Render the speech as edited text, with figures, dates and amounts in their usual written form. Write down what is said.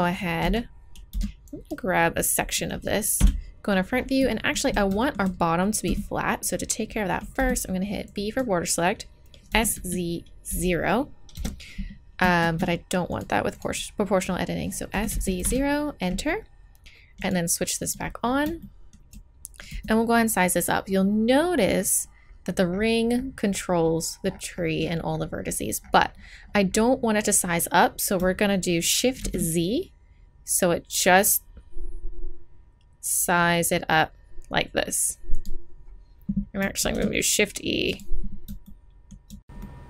Go ahead, grab a section of this, go into front view, and actually I want our bottom to be flat. So to take care of that first, I'm going to hit B for border select, SZ0. But I don't want that with proportional editing. So SZ0, enter, and then switch this back on. And we'll go ahead and size this up. You'll notice that the ring controls the tree and all the vertices, but I don't want it to size up. So we're going to do Shift Z. So it just size it up like this. I'm actually going to do Shift E.